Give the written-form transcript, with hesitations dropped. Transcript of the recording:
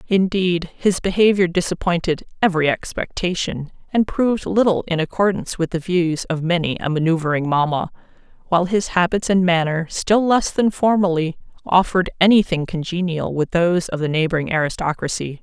Indeed, his behavior disappointed every expectation and proved little in accordance with the views of many a maneuvering mama, while his habits and manner, still less than formerly, offered anything congenial with those of the neighboring aristocracy.